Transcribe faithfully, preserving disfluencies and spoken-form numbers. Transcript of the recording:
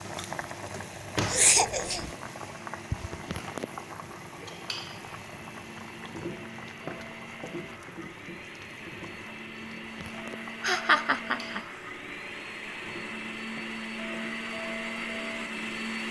(no speech)